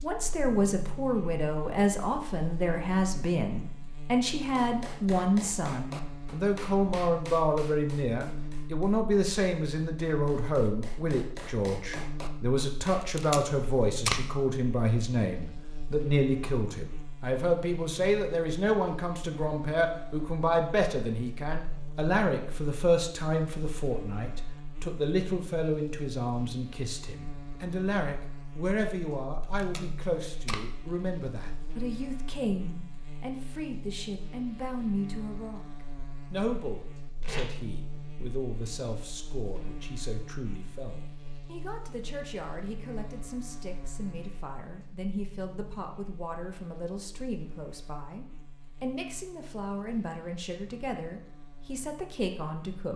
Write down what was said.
Once there was a poor widow, as often there has been, and she had one son. Though Colmar and Basle are very near, it will not be the same as in the dear old home, will it, George? There was a touch about her voice as she called him by his name that nearly killed him. I have heard people say that there is no one comes to Granpere who can buy better than he can. Alaric, for the first time for the fortnight, took the little fellow into his arms and kissed him. And Alaric, wherever you are, I will be close to you. Remember that. But a youth came and freed the ship and bound me to a rock. Noble, said he, with all the self-scorn which he so truly felt. He got to the churchyard, he collected some sticks and made a fire. Then he filled the pot with water from a little stream close by, and mixing the flour and butter and sugar together, he set the cake on to cook.